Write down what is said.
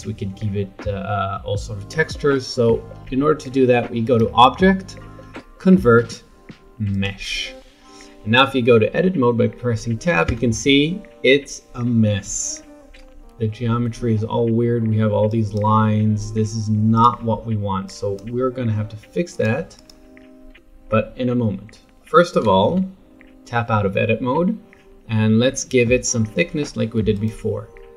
We could give it all sort of textures. So in order to do that, we go to Object, Convert, Mesh. And now if you go to Edit Mode by pressing Tab, you can see it's a mess. The geometry is all weird. We have all these lines. This is not what we want. So we're going to have to fix that, but in a moment. First of all, tap out of Edit Mode and let's give it some thickness like we did before.